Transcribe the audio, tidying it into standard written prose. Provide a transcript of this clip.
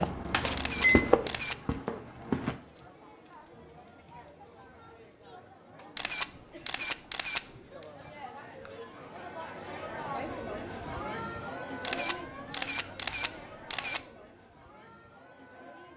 (no speech)